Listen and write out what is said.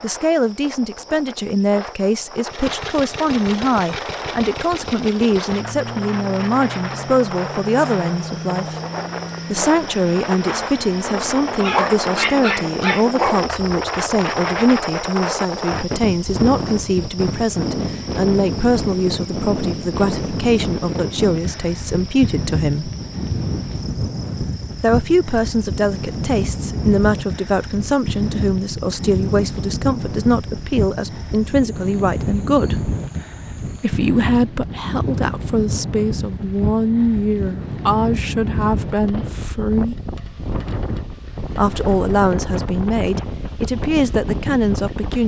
the scale of decent expenditure in their case is pitched correspondingly high, and it consequently leaves an exceptionally narrow margin disposable for the other ends of life. The sanctuary and its fittings have something of this austerity in all the cults in which the saint or divinity to whom the sanctuary pertains is not conceived to be present, and make personal use of the property for the gratification of luxurious tastes imputed to him. There are few persons of delicate tastes in the matter of devout consumption to whom this austerely wasteful discomfort does not appeal as intrinsically right and good. If you had but held out for the space of 1 year, I should have been free. After all allowance has been made, it appears that the canons of pecuniary